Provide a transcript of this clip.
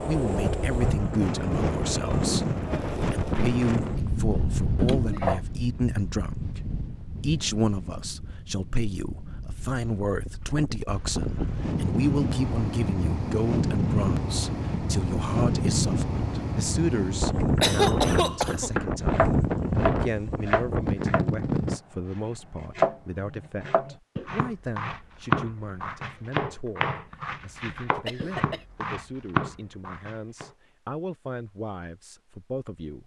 we will make everything good among ourselves, and pay you in full for all that we have eaten and drunk. Each one of us shall pay you a fine worth 20 oxen, and we will keep on giving you gold and bronze, till your heart is softened. The suitors now went a second time. Again, Minerva made her weapons, for the most part, without effect. Why then should you mind if men talk as you think they will? Put the suitors into my hands, I will find wives for both of you,